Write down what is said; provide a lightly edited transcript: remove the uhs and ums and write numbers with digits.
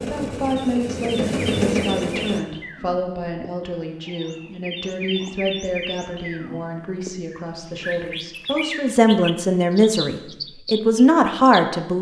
About 5 minutes later, Lestat returned, followed by an elderly Jew in a dirty, threadbare gabardine worn greasy across the shoulders. Close resemblance in their misery. It was not hard to believe.